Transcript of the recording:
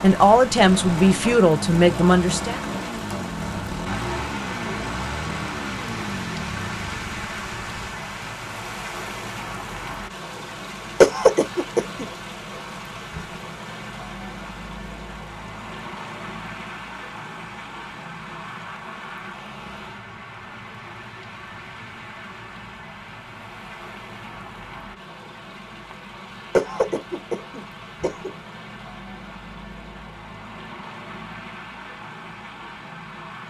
and all attempts would be futile to make them understand.